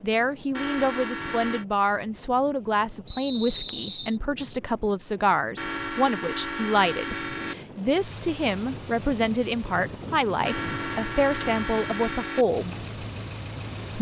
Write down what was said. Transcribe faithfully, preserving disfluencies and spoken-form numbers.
There, he leaned over the splendid bar and swallowed a glass of plain whiskey and purchased a couple of cigars, one of which he lighted. This, to him, represented in part high life, a fair sample of what the whole must be.